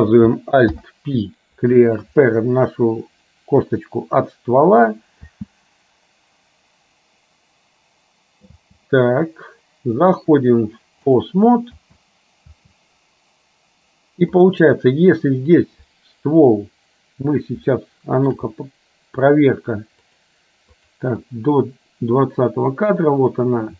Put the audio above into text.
Указываем Alt-P, Clear нашу косточку от ствола. Так, заходим в POS-мод. И получается, если здесь ствол, мы сейчас, а ну-ка, проверка, так, до 20 кадра, вот она,